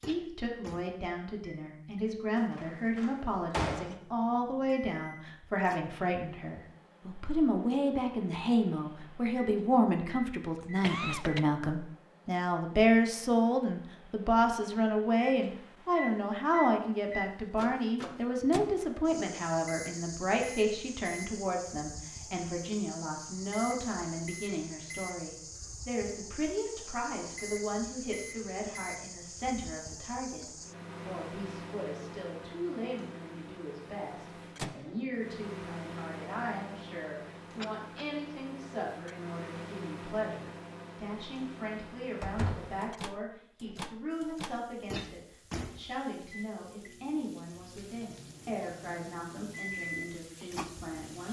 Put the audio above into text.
Steve took Lloyd down to dinner, and his grandmother heard him apologizing all the way down for having frightened her. "We'll put him away back in the haymow, where he'll be warm and comfortable tonight," whispered Malcolm. "Now the bear's sold, and the boss has run away, and I don't know how I can get back to Barney." There was no disappointment, however, in the bright face she turned towards them, and Virginia lost no time in beginning her story. "There is the prettiest prize for the one who hits the red heart in the center of the target. Poor beast's foot is still too lame for him to do his best, and you're too kind-hearted, I am sure, to want anything to suffer in order to give you pleasure." Dashing frantically around to the back door, he threw himself against it, shouting to know if anyone was within. "There," cried Malcolm, entering into Virginia's plan at once.